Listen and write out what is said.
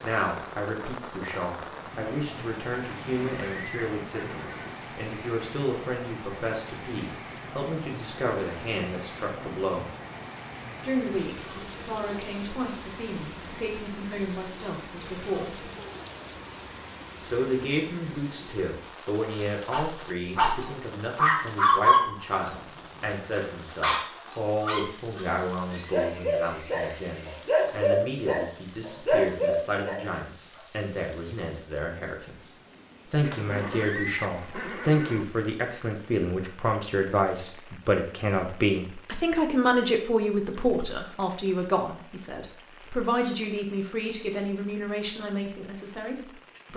Now, I repeat, Beauchamp, I wish to return to human and material existence, and if you are still the friend you profess to be, help me to discover the hand that struck the blow." During the week, Mr. Clara came twice to see me, escaping from home by stealth as before. So they gave him boots too, but when he had all three, he could think of nothing but his wife and child, and said to himself, "Oh, if only I were on the golden mountain again," and immediately he disappeared from the sight of the giants, and there was an end to their inheritance. "Thank you, my dear Beauchamp, thank you for the excellent feeling which prompts your advice, but it cannot be." "I think I can manage it for you with the porter, after you are gone," he said, "provided you leave me free to give any remuneration I may think necessary.